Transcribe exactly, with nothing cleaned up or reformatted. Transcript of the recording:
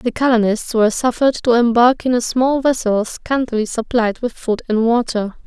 The colonists were suffered to embark in a small vessel scantily supplied with food and water.